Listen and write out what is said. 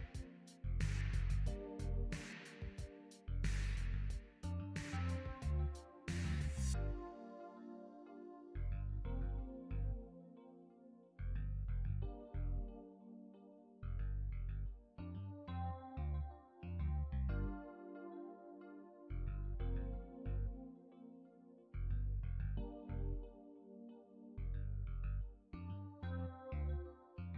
(no speech)